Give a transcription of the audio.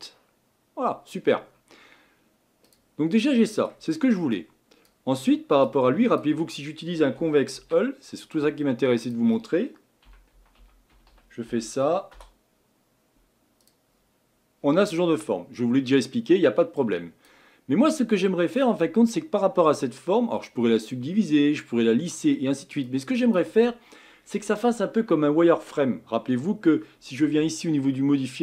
Voilà, super. Donc déjà j'ai ça, c'est ce que je voulais. Ensuite, par rapport à lui, rappelez-vous que si j'utilise un convex hull, c'est surtout ça qui m'intéressait de vous montrer. Je fais ça. On a ce genre de forme. Je vous l'ai déjà expliqué, il n'y a pas de problème. Mais moi, ce que j'aimerais faire, en fin de compte, c'est que par rapport à cette forme, alors je pourrais la subdiviser, je pourrais la lisser, et ainsi de suite. Mais ce que j'aimerais faire, c'est que ça fasse un peu comme un wireframe. Rappelez-vous que si je viens ici au niveau du modifier,